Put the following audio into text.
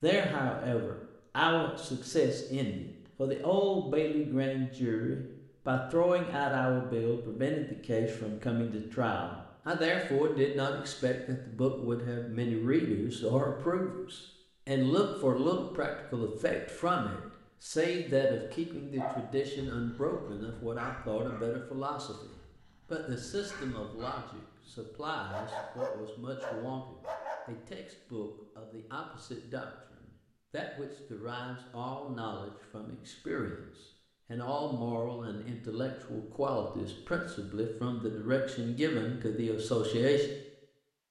There, however, our success ended, for the Old Bailey grand jury, by throwing out our bill, prevented the case from coming to trial. I therefore did not expect that the book would have many readers or approvers, and looked for little practical effect from it, save that of keeping the tradition unbroken of what I thought a better philosophy. But the system of logic supplies what was much wanted, a textbook of the opposite doctrine, that which derives all knowledge from experience, and all moral and intellectual qualities principally from the direction given to the association.